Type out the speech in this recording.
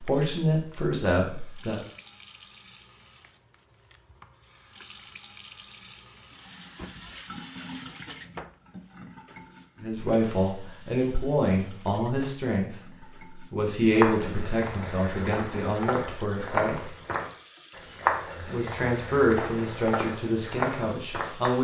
Fortunate for Zeb that his rifle and employing all his strength was he able to protect himself against the unlooked-for assault, was transferred from the stretcher to the skin couch on which